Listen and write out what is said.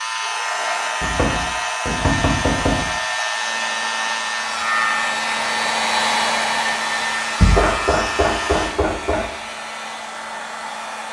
(no speech)